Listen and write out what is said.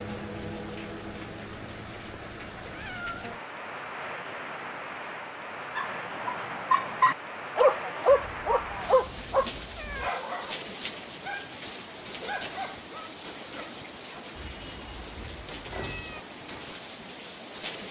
(no speech)